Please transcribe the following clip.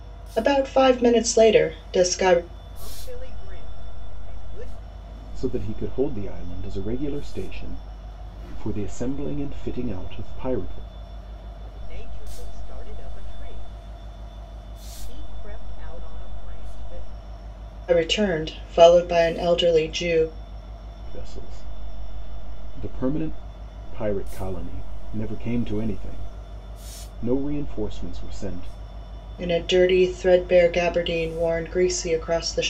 About 5 minutes later, Deskai so that he could hold the island as a regular station for the assembling and fitting out of pirate vessels. I returned, followed by an elderly Jew. Vessels. The permanent pirate colony never came to anything. No reinforcements were sent. In a dirty, threadbare gabardine worn greasy across the